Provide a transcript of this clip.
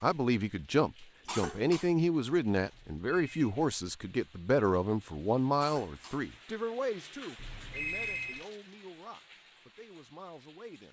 I believe he could jump anything he was ridden at, and very few horses could get the better of him for 1 mile or 3. Different ways, too, and met at the old Needle Rock, but they was miles away then.